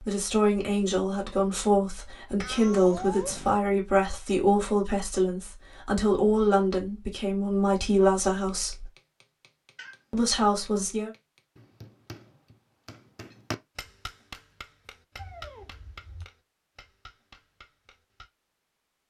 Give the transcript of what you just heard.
The destroying angel had gone forth and kindled with its fiery breath the awful pestilence, until all London became one mighty Lazar house. This house was the